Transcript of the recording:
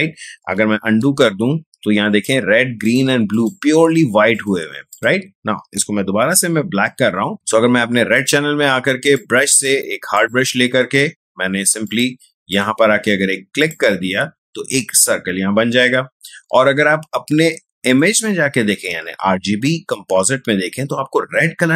Right. अगर मैं undo कर दूं तो यहाँ देखें red, green and blue purely white हुए हुए, राइट। नाउ इसको मैं दोबारा से मैं ब्लैक कर रहा हूं। सो अगर मैं अपने रेड चैनल में आकर के ब्रश से एक हार्ड ब्रश लेकर के मैंने सिंपली यहाँ पर आके अगर एक क्लिक कर दिया तो एक सर्कल यहाँ बन जाएगा। और अगर आप अपने इमेज में जाके देखें यानी RGB कंपोजिट में देखें तो आपको रेड कलर